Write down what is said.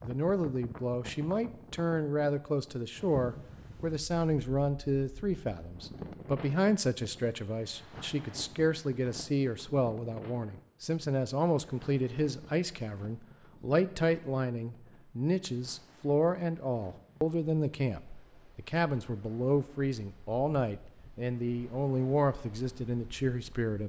With a northerly blow, she might turn rather close to the shore, where the soundings run to 3 fathoms. But behind such a stretch of ice, she could scarcely get a sea or swell without warning. Simpson has almost completed his ice cavern, light tight lining, niches, floor and all, colder than the camp. The cabins were below freezing all night, and the only warmth existed in the cheery spirit of